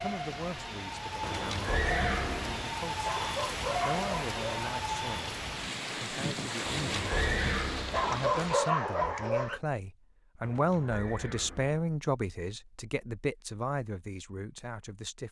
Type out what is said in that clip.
Some of the worst weeds develop no longer than a large soil, comparatively easy. I have done some gardening in clay, and well know what a despairing job it is to get the bits of either of these roots out of the stiff